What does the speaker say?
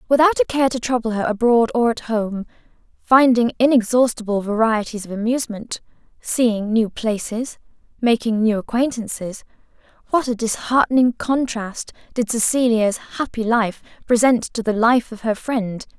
Without a care to trouble her abroad or at home, finding inexhaustible varieties of amusement, seeing new places, making new acquaintances, what a disheartening contrast did Cecilia's happy life present to the life of her friend